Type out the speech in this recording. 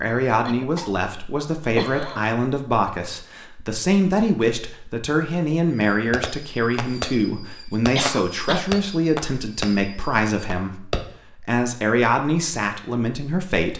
Ariadne was left was the favourite island of Bacchus, the same that he wished the Tyrrhenian mariners to carry him to, when they so treacherously attempted to make prize of him. As Ariadne sat lamenting her fate,